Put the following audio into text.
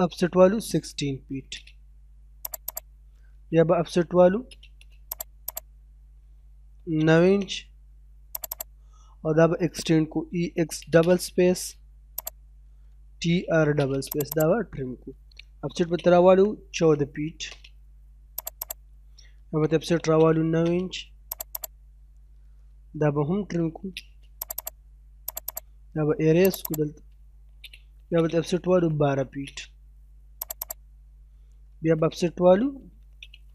upset वालों 16 feet या upset वालों 9 इंच और दाबा एक्सटेंड को EX double space TR double space दाबा ट्रिम को अपसेट पर वालों 14 फीट अब अपसेट वालों 9 इंच दाबा हम ट्रिम को दाबा एरेस को दलता या अपसेट वालों 12 फीट या अपसेट वालों